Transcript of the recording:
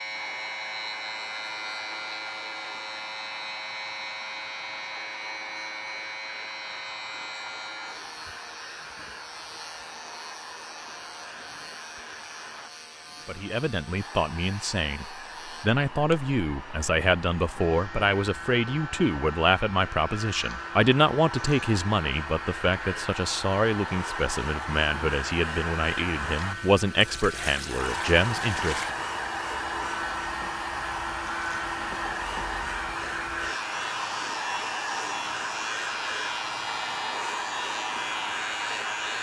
But he evidently thought me insane. Then I thought of you, as I had done before, but I was afraid you too would laugh at my proposition. I did not want to take his money, but the fact that such a sorry-looking specimen of manhood as he had been when I aided him was an expert handler of gems interested me.